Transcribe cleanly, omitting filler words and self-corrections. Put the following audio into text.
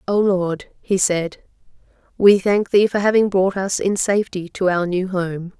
"O Lord," he said, "we thank thee for having brought us in safety to our new home.